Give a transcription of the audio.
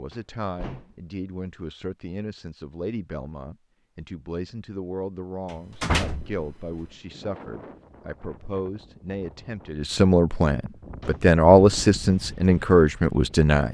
was a time, indeed, when to assert the innocence of Lady Belmont, and to blazon to the world the wrongs, not guilt, by which she suffered, I proposed, nay attempted, a similar plan. But then all assistance and encouragement was denied.